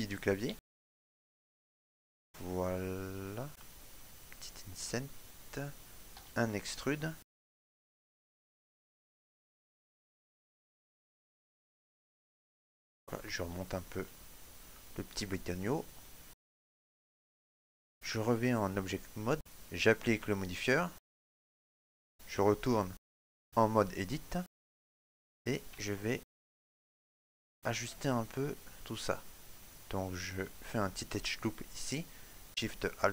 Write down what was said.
du clavier. Voilà. Petite incent. Un extrude. Voilà, je remonte un peu le petit britanio. Je reviens en Object Mode. J'applique le modifieur. Je retourne en mode Edit. Et je vais ajuster un peu tout ça. Donc je fais un petit edge loop ici. Shift Alt